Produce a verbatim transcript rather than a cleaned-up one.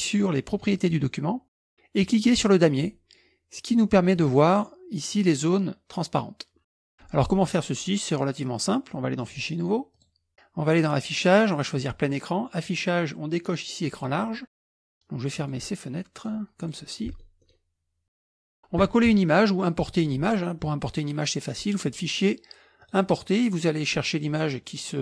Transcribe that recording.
sur les propriétés du document et cliquer sur le damier, ce qui nous permet de voir ici les zones transparentes. Alors comment faire ceci? C'est relativement simple. On va aller dans Fichier nouveau, on va aller dans Affichage, on va choisir plein écran. Affichage, on décoche ici écran large. Donc je vais fermer ces fenêtres comme ceci. On va coller une image ou importer une image. Pour importer une image, c'est facile. Vous faites Fichier, Importer, vous allez chercher l'image qui se